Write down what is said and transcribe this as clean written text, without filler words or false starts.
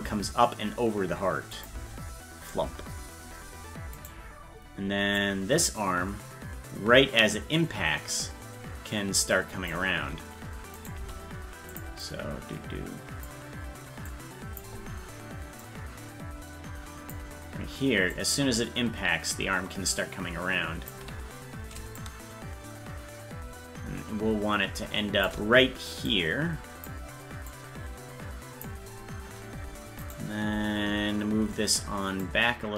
comes up and over the heart. Flump. And then this arm, right as it impacts, can start coming around. So, Right here, as soon as it impacts, the arm can start coming around. And we'll want it to end up right here. And then move this on back a little.